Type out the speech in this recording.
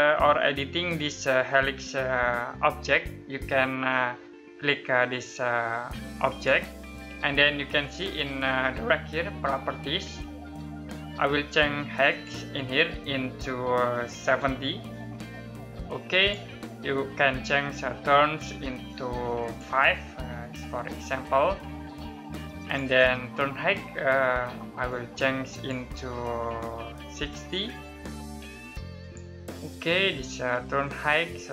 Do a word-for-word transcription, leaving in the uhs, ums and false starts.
uh, or editing this uh, helix uh, object, you can uh, click uh, this uh, object, and then you can see in uh, the right here, properties. I will change hex in here into uh, seventy. Okay, you can change uh, turns into five, uh, for example, and then turn height uh, I will change into sixty. Okay, this uh, turn height